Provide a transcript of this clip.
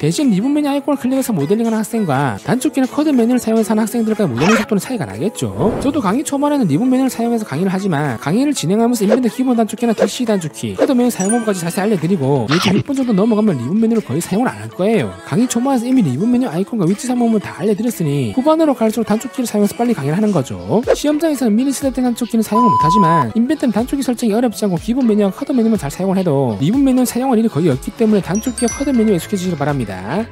대신 리본 메뉴 아이콘을 클릭해서 모델링하는 학생과 단축키나 커드 메뉴를 사용해서 하는 학생들과의 모델링 속도는 차이가 나겠죠. 저도 강의 초반에는 리본 메뉴를 사용해서 강의를 하지만 강의를 진행하면서 일련의 기본 단축키나 DC 단축키, 커드 메뉴 사용 방법까지 자세히 알려드리고 이렇게 6분 정도 넘어가면 리본 메뉴를 거의 사용을 안 할 거예요. 강의 초반에서 이미 리본 메뉴 아이콘과 위치 상황을 다 알려드렸으니 후반으로 갈수록 단축키를 사용해서 빨리 강의를 하는 거죠. 시험장에서는 미리 세팅된 단축키는 사용을 못하지만 인벤트는 단축키 설정이 어렵지 않고 기본 메뉴와 커드 메뉴만 잘 사용을 해도 리본 메뉴는 사용할 일이 거의 없기 때문에 단축키와 커드 메뉴에 익숙해지시길 바랍니다.